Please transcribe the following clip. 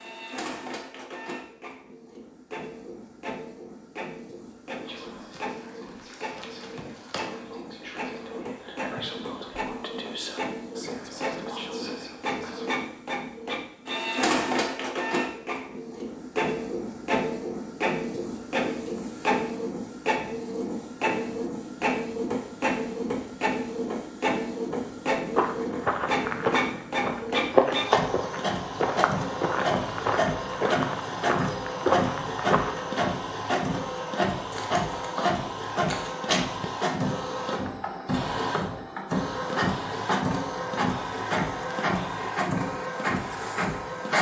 Ever so comfortable to do so.